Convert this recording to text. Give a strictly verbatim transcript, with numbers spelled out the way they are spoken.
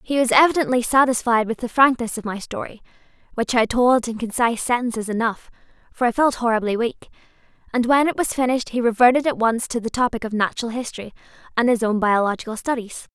He was evidently satisfied with the frankness of my story, which I told in concise sentences enough, for I felt horribly weak, and when it was finished he reverted at once to the topic of natural history and his own biological studies.